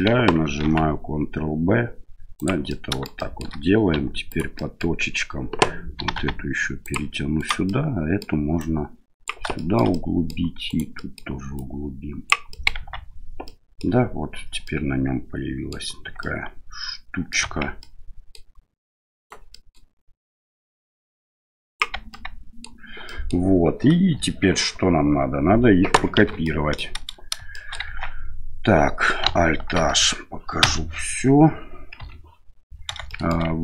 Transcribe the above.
Нажимаю Ctrl-B. Да, где-то вот так вот делаем. Теперь по точечкам вот эту еще перетяну сюда, а эту можно сюда углубить и тут тоже углубим. Да, вот теперь на нем появилась такая штучка. Вот, и теперь что нам надо? Надо их покопировать. Так, Alt-H, покажу все.